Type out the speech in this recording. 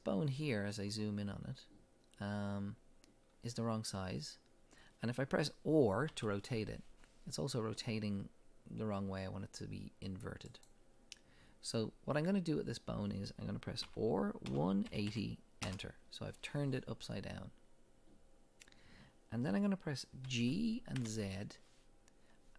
bone here, as I zoom in on it, is the wrong size. And if I press OR to rotate it, it's also rotating the wrong way. I want it to be inverted. So what I'm going to do with this bone is I'm going to press OR 180, enter. So I've turned it upside down. And then I'm going to press G and Z,